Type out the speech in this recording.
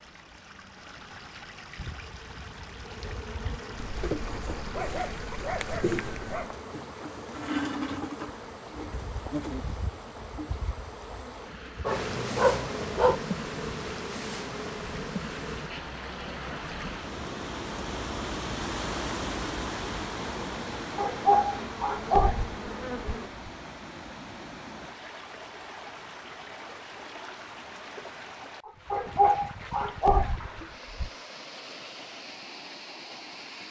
(no speech)